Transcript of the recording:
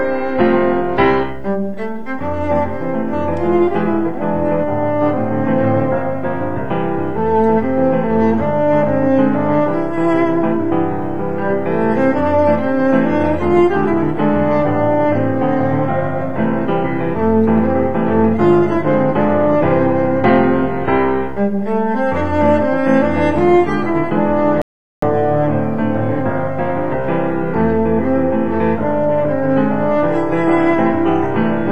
(no speech)